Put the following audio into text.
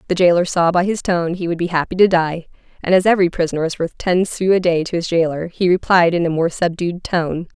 The jailer saw by his tone he would be happy to die, and as every prisoner was worth 10 sous a day to his jailer, he replied in a more subdued tone,